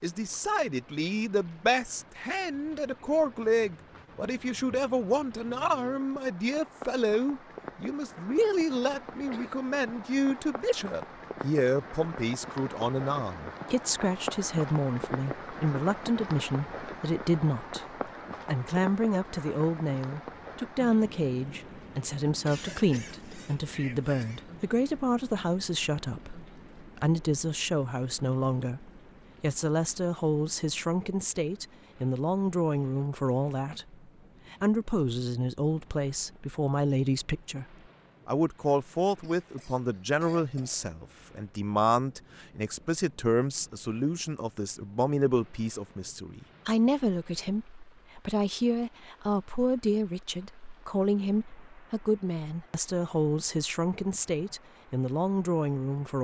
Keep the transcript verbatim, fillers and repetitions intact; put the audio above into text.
is decidedly the best hand at a cork leg. But if you should ever want an arm, my dear fellow, you must really let me recommend you to Bishop." Here Pompey screwed on an arm. Kit scratched his head mournfully, in reluctant admission that it did not, and clambering up to the old nail, took down the cage and set himself to clean it and to feed the bird. The greater part of the house is shut up, and it is a show house no longer. Yet Sylvester holds his shrunken state in the long drawing-room for all that, and reposes in his old place before my lady's picture. I would call forthwith upon the General himself, and demand, in explicit terms, a solution of this abominable piece of mystery. I never look at him, but I hear our poor dear Richard calling him a good man. Sylvester holds his shrunken state in the long drawing-room for